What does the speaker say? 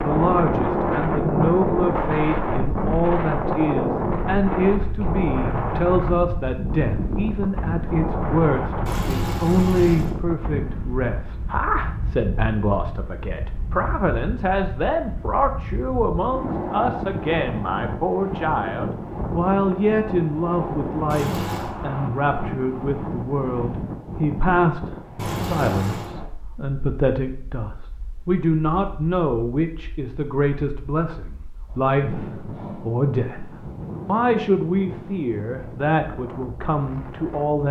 the largest and the nobler faith in all that is and is to be, tells us that death, even at its worst, is only perfect rest. "Ha!" said Pangloss to Paquette. "Providence has then brought you amongst us again, my poor child." While yet in love with life and raptured with the world, he passed silence and pathetic dust. We do not know which is the greatest blessing, life or death. Why should we fear that which will come to all